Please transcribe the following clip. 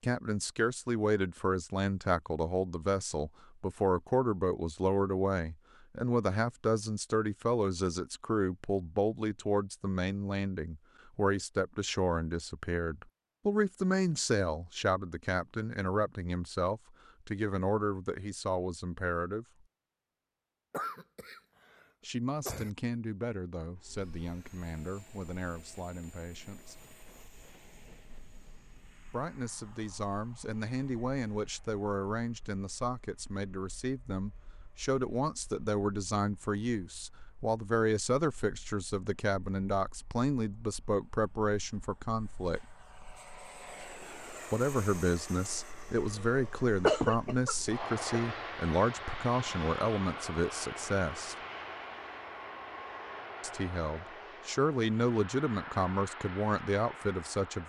captain scarcely waited for his land tackle to hold the vessel before a quarter-boat was lowered away, and with a half-dozen sturdy fellows as its crew pulled boldly towards the main landing, where he stepped ashore and disappeared. "We'll reef the mainsail," shouted the captain, interrupting himself to give an order that he saw was imperative. "She must and can do better, though," said the young commander, with an air of slight impatience. Brightness of these arms, and the handy way in which they were arranged in the sockets made to receive them, showed at once that they were designed for use, while the various other fixtures of the cabin and docks plainly bespoke preparation for conflict. Whatever her business, it was very clear that promptness, secrecy, and large precaution were elements of its success. He held, surely no legitimate commerce could warrant the outfit of such a